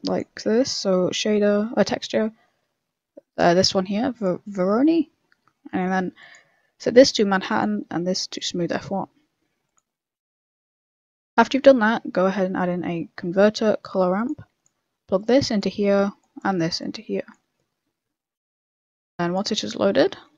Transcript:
like this. So shader, a texture, this one here, Veroni, and then set this to Manhattan and this to Smooth F1. After you've done that, go ahead and add in a converter color ramp, plug this into here and this into here. And once it is loaded,